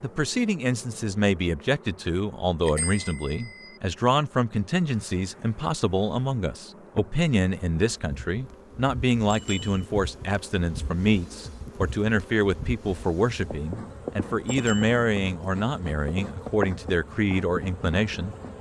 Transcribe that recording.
The preceding instances may be objected to, although unreasonably, as drawn from contingencies impossible among us. Opinion in this country, not being likely to enforce abstinence from meats, or to interfere with people for worshiping, and for either marrying or not marrying according to their creed or inclination,